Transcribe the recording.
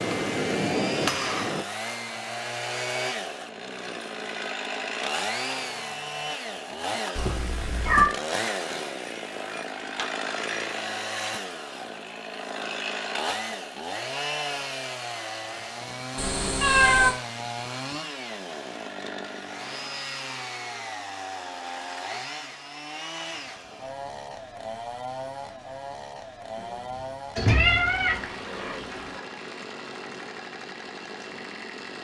(no speech)